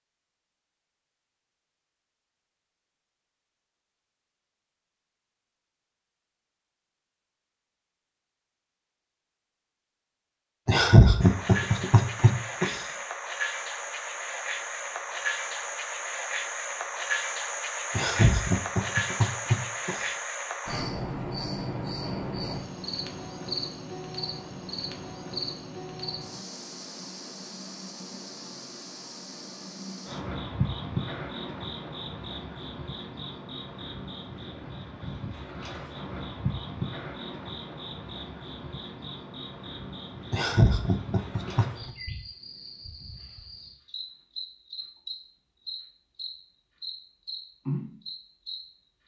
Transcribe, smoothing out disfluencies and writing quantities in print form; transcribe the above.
(no speech)